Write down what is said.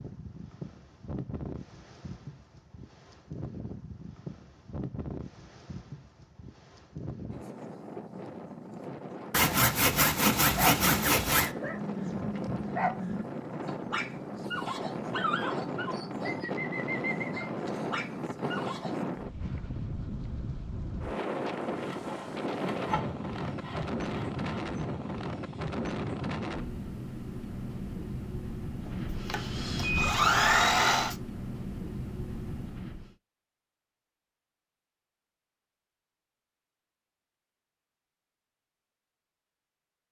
(no speech)